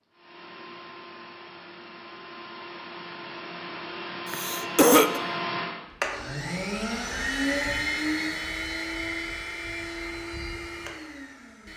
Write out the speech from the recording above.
(no speech)